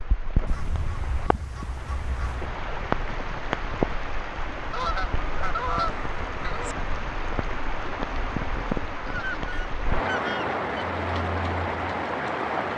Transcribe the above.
(no speech)